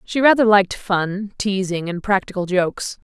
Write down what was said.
She rather liked fun, teasing, and practical jokes.